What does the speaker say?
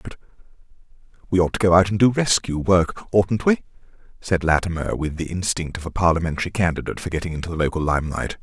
But we ought to go out and do rescue work, oughtn't we?" said Latimer, with the instinct of a parliamentary candidate for getting into the local limelight.